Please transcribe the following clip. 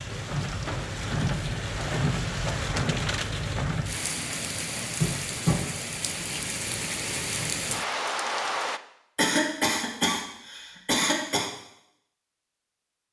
(no speech)